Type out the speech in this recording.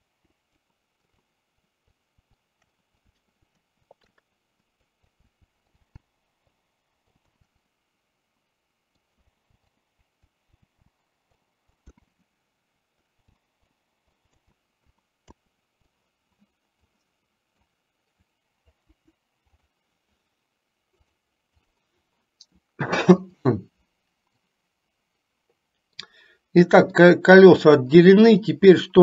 Итак, колеса отделены. Теперь что